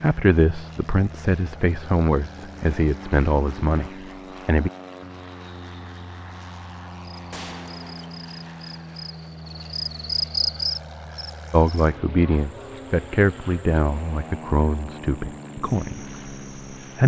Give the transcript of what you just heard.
After this, the prince set his face homewards, as he had spent all his money, and it dog-like obedience got carefully down like a crone stooping coin.